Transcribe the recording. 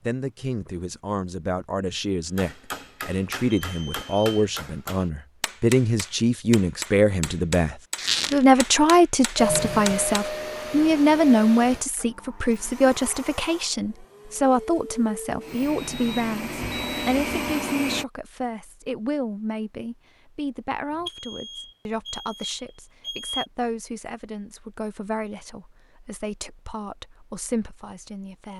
Then the king threw his arms about Ardashir's neck and entreated him with all worship and honor, bidding his chief eunuchs bear him to the bath. You have never tried to justify yourself, and we have never known where to seek for proofs of your justification. So I thought to myself, he ought to be roused, and if it gives him a shock at first, it will, maybe, be the better afterwards. Off to other ships, except those whose evidence would go for very little, as they took part or sympathised in the affair.